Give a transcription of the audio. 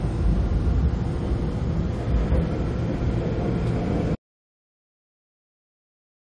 (no speech)